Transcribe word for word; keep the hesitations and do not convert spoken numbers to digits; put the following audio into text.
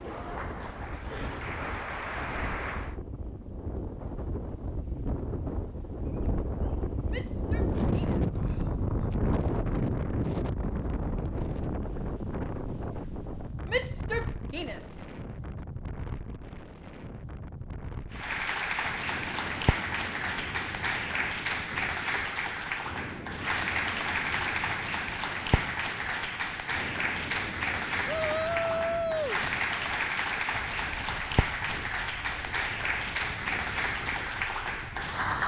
Penis.